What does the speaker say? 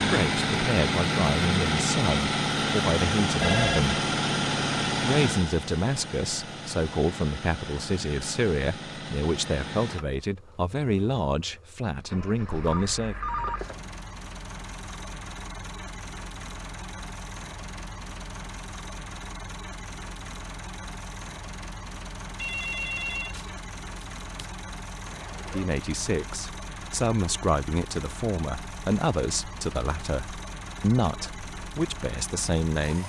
Grapes prepared by drying them in the sun or by the heat of an oven. Raisins of Damascus, so called from the capital city of Syria, near which they are cultivated, are very large, flat and wrinkled on the surface. In 1886, some ascribing it to the former and others to the latter. Nut, which bears the same name